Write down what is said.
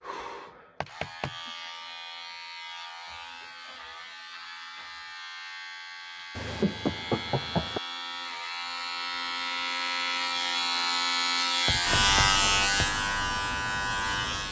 (no speech)